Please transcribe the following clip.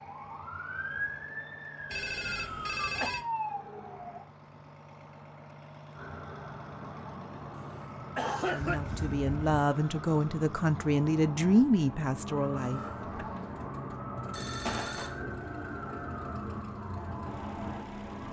Enough to be in love and to go into the country and lead a dreamy pastoral life.